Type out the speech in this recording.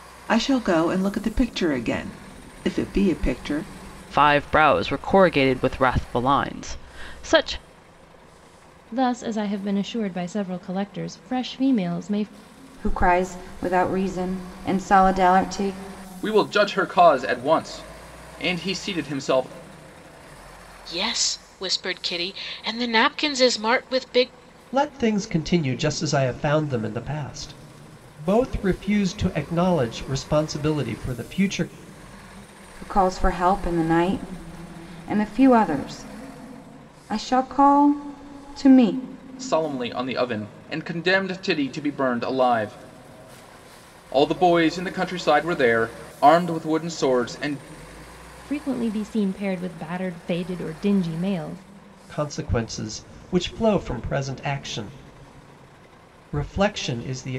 I shall go and look at the picture again, if it be a picture. 5 brows were corrugated with wrathful lines. Thus, as I have been assured by several collectors, fresh females may... Who cries without reason, in solidarity. We will judge her cause at once. And he seated himself. Yes, whispered Kitty, and the napkins is marked with big... Let things continue just as I have found them in the past. Both refuse to acknowledge responsibility for the future. Who calls for help in the night, and a few others. I shall call to me. Solemnly on the oven, and condemned Titty to be burned alive. All the boys in the countryside were there, armed with wooden swords, and frequently be seen paired with battered, faded, or dingy males. Consequences which flow from present action. Reflection is the